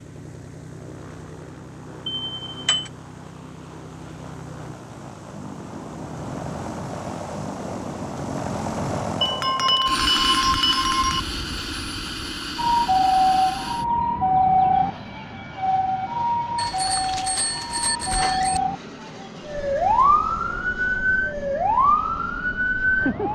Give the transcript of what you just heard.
(no speech)